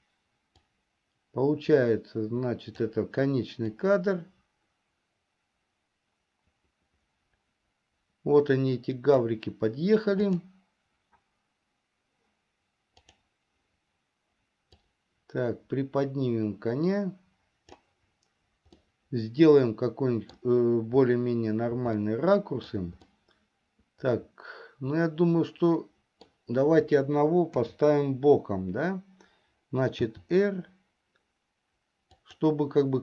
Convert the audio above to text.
Получается, значит, это конечный кадр. Вот они, эти гаврики, подъехали. Так, приподнимем коня. Сделаем какой-нибудь более-менее нормальный ракурс им. Так, ну я думаю, что давайте одного поставим боком, да? Значит, R, чтобы как бы